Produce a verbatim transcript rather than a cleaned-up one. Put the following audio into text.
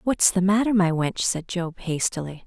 "What's the matter, my wench?" said Job hastily.